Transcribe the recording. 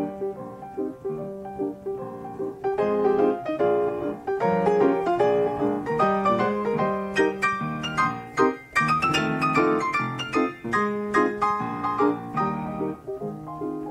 (no speech)